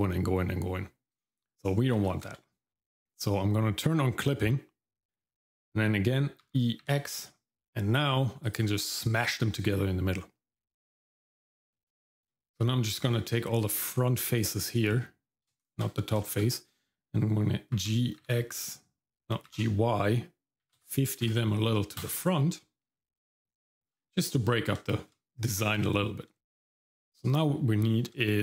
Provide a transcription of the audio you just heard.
and going and going. So we don't want that. So I'm going to turn on clipping, and then again, EX, and now I can just smash them together in the middle. So now I'm just going to take all the front faces here, not the top face, and I'm going to GY, 50 them a little to the front, just to break up the design a little bit. So now what we need is